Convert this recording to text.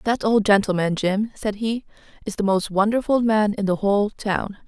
"That old gentleman, Jim," said he, "is the most wonderful man in the whole town.